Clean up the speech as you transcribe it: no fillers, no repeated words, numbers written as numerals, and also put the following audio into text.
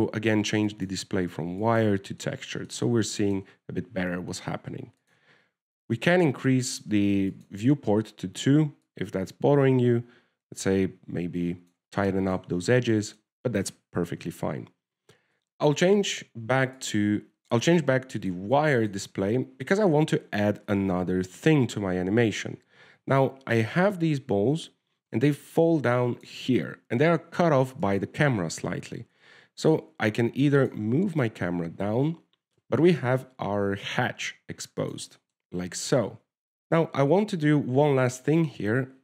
again, change the display from wire to textured. So we're seeing a bit better what's happening. We can increase the viewport to 2 if that's bothering you. Let's say maybe tighten up those edges, but that's perfectly fine. I'll change back to the wire display because I want to add another thing to my animation. Now I have these balls and they fall down here and they are cut off by the camera slightly. So I can either move my camera down, but we have our hatch exposed like so. Now I want to do one last thing here.